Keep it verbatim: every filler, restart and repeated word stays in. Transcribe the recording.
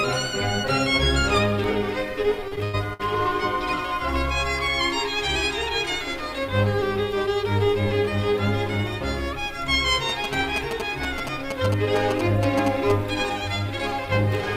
(no speech)